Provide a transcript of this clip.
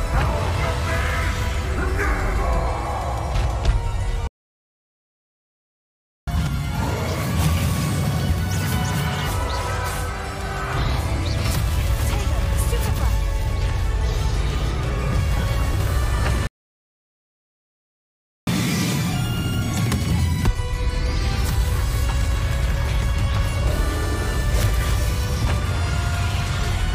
(no speech)